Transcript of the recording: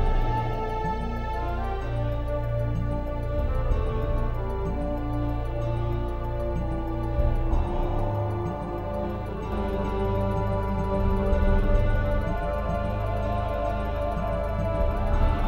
(no speech)